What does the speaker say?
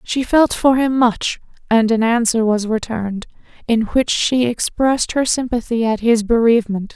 She felt for him much, and an answer was returned, in which she expressed her sympathy at his bereavement.